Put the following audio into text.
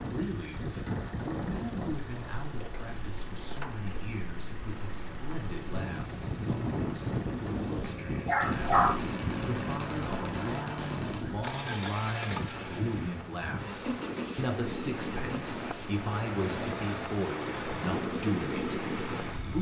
Really? That would have been out of practice for so many years. It was a splendid lab. Almost illustrious lab. The father of a long line of brilliant labs. Now the sixpence, if I was to be boiled, not doing it.